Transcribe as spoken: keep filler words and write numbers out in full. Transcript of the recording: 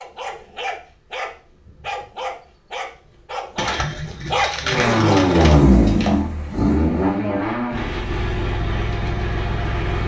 (no speech)